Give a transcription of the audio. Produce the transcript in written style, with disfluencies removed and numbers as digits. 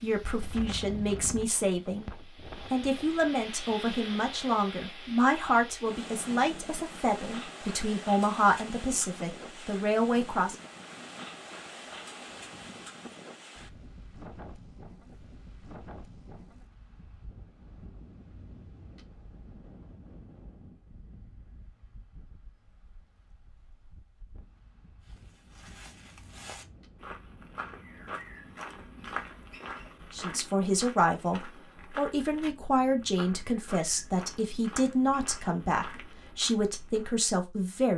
Your profusion makes me saving, and if you lament over him much longer, my heart will be as light as a feather between Omaha and the Pacific, the railway crossing. For his arrival, or even require Jane to confess that if he did not come back, she would think herself very